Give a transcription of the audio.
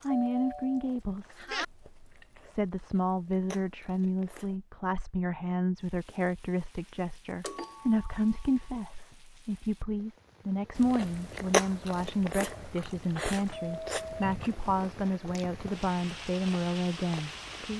I'm Anne of Green Gables, said the small visitor tremulously, clasping her hands with her characteristic gesture. And I've come to confess, if you please. The next morning, when Anne was washing the breakfast dishes in the pantry, Matthew paused on his way out to the barn to say to Marilla again, "Please."